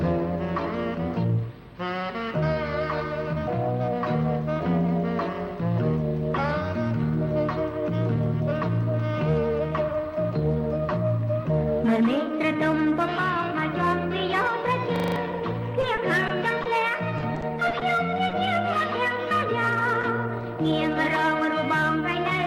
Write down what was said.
(no speech)